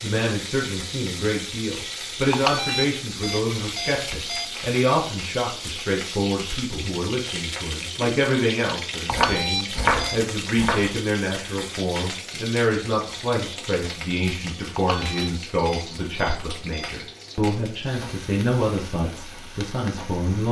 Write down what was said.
The man had certainly seen a great deal, but his observations were those of a skeptic, and he often shocked the straightforward people who were listening to him. Like everything else that has changed, heads have retaken their natural form, and there is not the slightest trace of the ancient deformity in the skulls of the chapless nature. We'll have chance to see no other sights. The sun is falling.